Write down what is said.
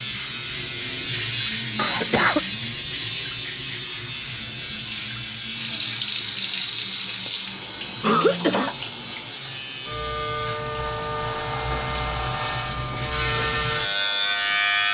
(no speech)